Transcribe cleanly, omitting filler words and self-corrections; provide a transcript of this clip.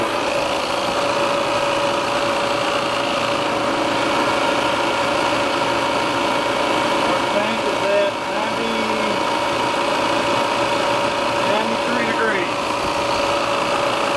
(no speech)